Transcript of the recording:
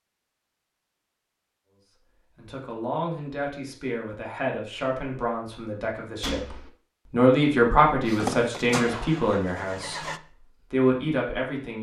and took a long and doughty spear with a head of sharpened bronze from the deck of the ship. Nor leave your property with such dangerous people in your house. They will eat up everything